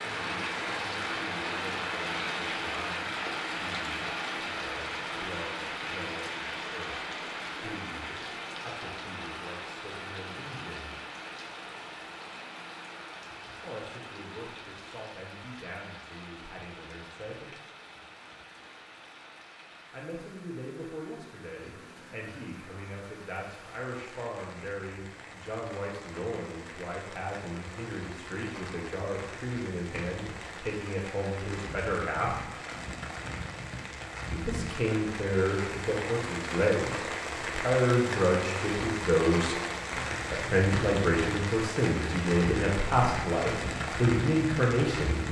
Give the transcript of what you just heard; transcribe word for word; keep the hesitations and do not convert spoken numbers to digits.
I mentioned the day before yesterday, and he, coming up with that Irish farm, Dairy, John Weiss Nolan, wife had him here in the street with a jar of cream in his hand, taking it home to his better half. He just came there to get horses ready. Tired drudge with his doze, a friend's vibration for sins he made in a past life, his reincarnation